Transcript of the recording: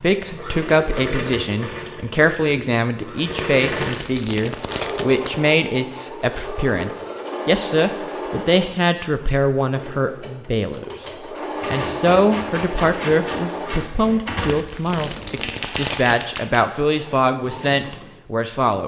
Fix took up a position and carefully examined each face and figure which made its appearance. Yes, sir, but they had to repair one of her balers, and so her departure was postponed till tomorrow. Dispatch about Phileas Fogg was sent where as follows.